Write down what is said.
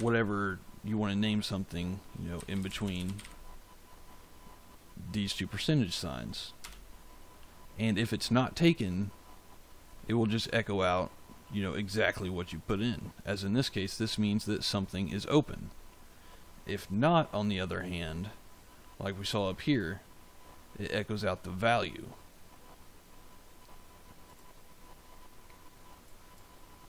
whatever you want to name something, you know, in between these two percentage signs. And if it's not taken, it will just echo out, you know, exactly what you put in. As in this case, this means that something is open. If not, on the other hand, like we saw up here, it echoes out the value.